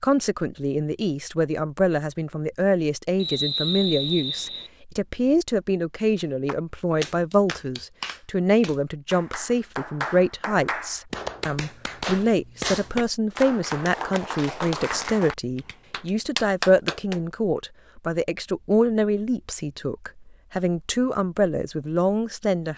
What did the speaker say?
Consequently, in the East, where the umbrella has been from the earliest ages in familiar use, it appears to have been occasionally employed by vaulters to enable them to jump safely from great heights. Relates that a person famous in that country for his dexterity used to divert the king in court by the extraordinary leaps he took, having 2 umbrellas with long slender